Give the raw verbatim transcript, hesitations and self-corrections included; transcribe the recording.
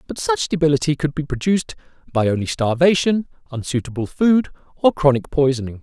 but such debility could be produced by only starvation, unsuitable food, or chronic poisoning.